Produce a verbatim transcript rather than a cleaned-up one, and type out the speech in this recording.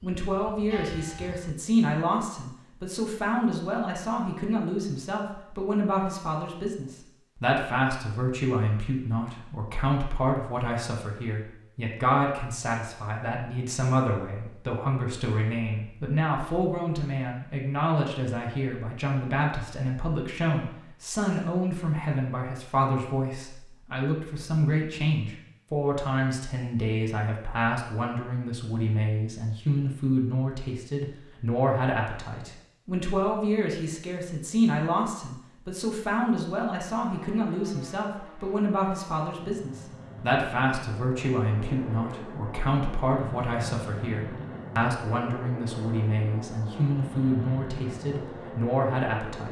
When twelve years he scarce had seen, I lost him, but so found as well I saw he could not lose himself, but went about his father's business. That fast to virtue I impute not, or count part of what I suffer here. Yet God can satisfy that needs some other way, though hunger still remain. But now full grown to man, acknowledged as I hear by John the Baptist, and in public shown, son owned from heaven by his Father's voice, I looked for some great change. Four times ten days I have passed wandering this woody maze, and human food nor tasted, nor had appetite. When twelve years he scarce had seen, I lost him, but so found as well I saw he could not lose himself, but went about his father's business. That fast to virtue I impute not, or count part of what I suffer here. Past wandering this woody maze, and human food nor tasted, nor had appetite.